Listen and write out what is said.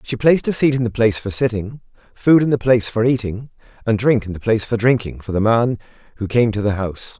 She placed a seat in the place for sitting, food in the place for eating, and drink in the place for drinking for the man who came to the house.